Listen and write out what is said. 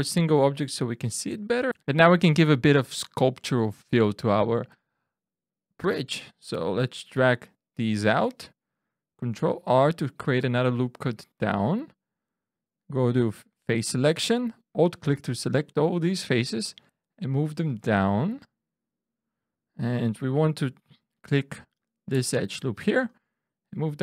single object so we can see it better. And now we can give a bit of sculptural feel to our bridge. So let's drag these out. Control R to create another loop cut down. Go to face selection. Alt click to select all these faces and move them down. And we want to click this edge loop here. Move